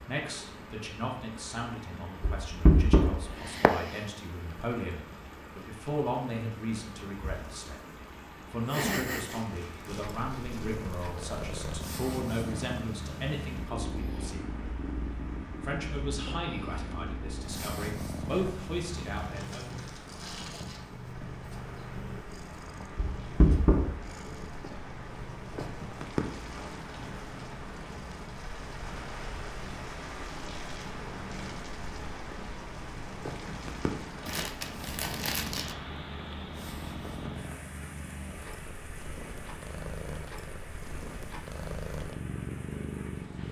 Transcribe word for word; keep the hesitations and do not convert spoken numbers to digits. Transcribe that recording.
Next, the chinovniks sounded him on the question of Chichikov's possible identity with Napoleon, but before long they had reason to regret the step. For Nozdrev responded with a rambling rigmarole such as to bore no resemblance to anything possibly foreseeable. The Frenchman was highly gratified at this discovery. Both hoisted out their boat.